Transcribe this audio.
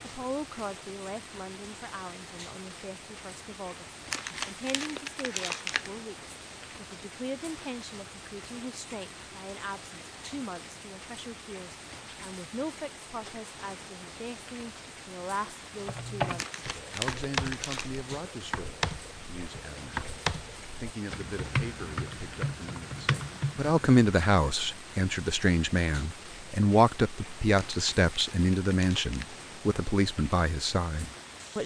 Apollo Crosby left London for Allington on the 31st of August, intending to stay there for 4 weeks, with the declared intention of recruiting his strength by an absence of 2 months from official tours, and with no fixed purpose as to his destiny for the last of those 2 months. Alexander and Company of Rochester, mused Adam, thinking of the bit of paper he had picked up from the safe. "But I'll come into the house," answered the strange man, and walked up the piazza steps and into the mansion, with a policeman by his side. "What